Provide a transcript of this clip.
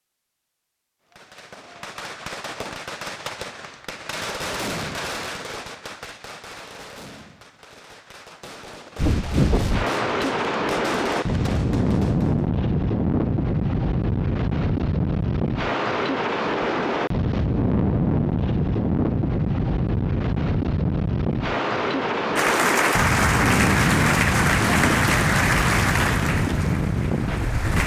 (no speech)